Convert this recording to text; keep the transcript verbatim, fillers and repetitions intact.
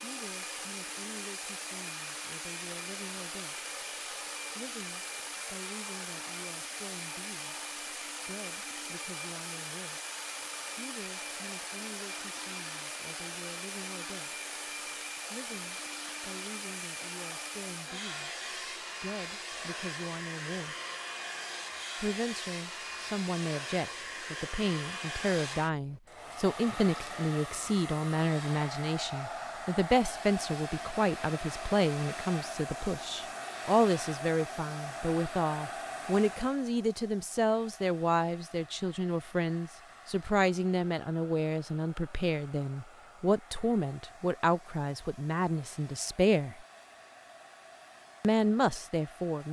Neither can it any way concern you whether you are living or dead. Living, by reason that you are still in being. Dead, because you are no more. Neither can it any way concern you whether you are living or dead. Living, by reason that you are still in being. Dead, because you are no more. Peradventure, someone may object that the pain and terror of dying so infinitely exceed all manner of imagination that the best fencer will be quite out of his play when it comes to the push. All this is very fine, but withal, when it comes either to themselves, their wives, their children, or friends, surprising them at unawares and unprepared, then what torment, what outcries, what madness and despair! Man must, therefore,